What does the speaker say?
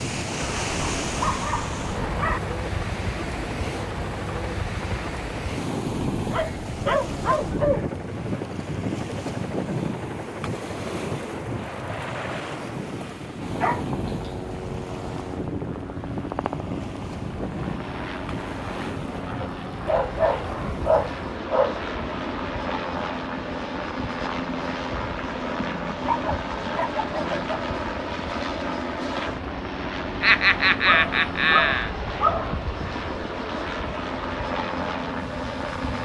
(no speech)